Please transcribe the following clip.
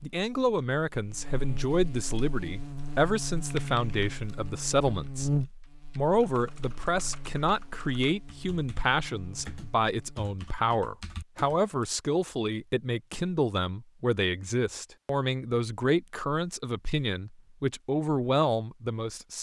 The Anglo-Americans have enjoyed this liberty ever since the foundation of the settlements. Moreover, the press cannot create human passions by its own power. However skillfully it may kindle them where they exist, forming those great currents of opinion which overwhelm the most